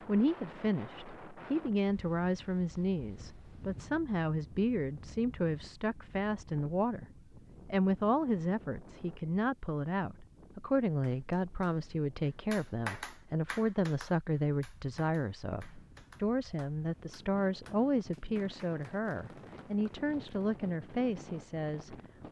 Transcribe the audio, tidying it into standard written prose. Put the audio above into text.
When he had finished, he began to rise from his knees, but somehow his beard seemed to have stuck fast in the water, and with all his efforts he could not pull it out. Accordingly, God promised he would take care of them and afford them the succor they were desirous of. It adores him that the stars always appear so to her, and he turns to look in her face, he says,